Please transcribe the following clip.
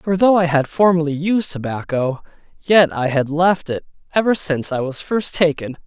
For though I had formerly used tobacco, yet I had left it ever since I was first taken.